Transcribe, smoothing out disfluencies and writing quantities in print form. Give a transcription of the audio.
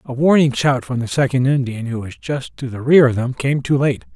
A warning shout from the second Indian, who was just to the rear of them, came too late.